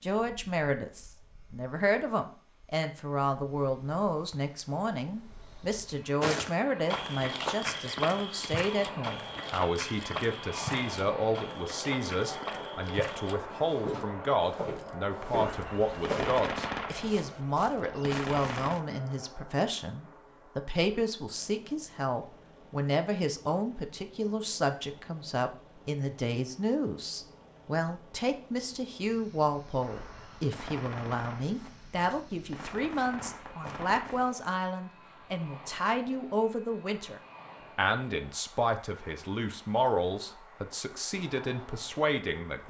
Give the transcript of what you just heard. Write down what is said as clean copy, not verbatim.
George Meredith. Never heard of him. And for all the world knows, next morning, Mr. George Meredith might just as well have stayed at home. How was he to give to Caesar all that was Caesar's, and yet to withhold from God no part of what was God's? If he is moderately well known in his profession, the papers will seek his help whenever his own particular subject comes up in the day's news. Well, take Mr. Hugh Walpole, if he will allow me. That'll give you 3 months on Blackwell's Island and will tide you over the winter. And in spite of his loose morals, had succeeded in persuading the